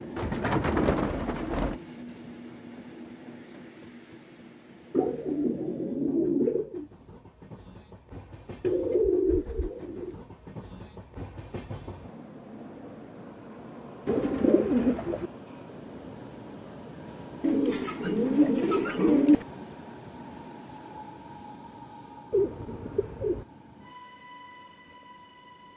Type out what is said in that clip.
(no speech)